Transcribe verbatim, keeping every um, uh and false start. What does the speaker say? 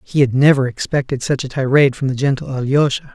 He had never expected such a tirade from the gentle Alyosha.